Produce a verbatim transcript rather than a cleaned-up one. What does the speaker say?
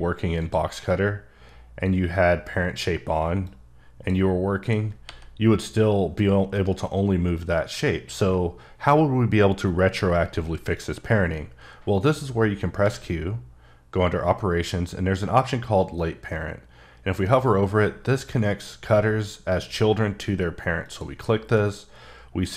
working in Boxcutter and you had parent shape on and you were working, you would still be able to only move that shape. So how would we be able to retroactively fix this parenting? Well, this is where you can press Q, go under operations, and there's an option called late parent. And if we hover over it, this connects cutters as children to their parents. So we click this, we see